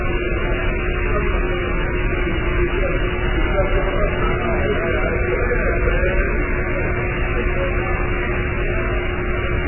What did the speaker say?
(no speech)